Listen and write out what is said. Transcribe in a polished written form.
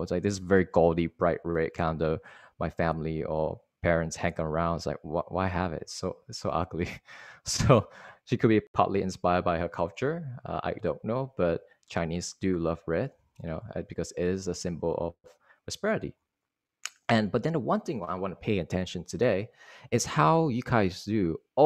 It's like this very gaudy, bright red candle. My family or parents hang around. It's like, why have it? It's so ugly. So she could be partly inspired by her culture. I don't know, but Chinese do love red, because it is a symbol of prosperity. But then the one thing I want to pay attention today is how you guys do